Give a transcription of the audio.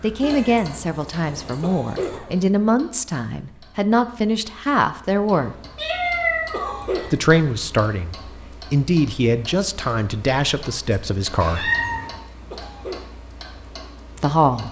They came again several times for more, and in a month's time had not finished half their work. The train was starting. Indeed, he had just time to dash up the steps of his car. The hall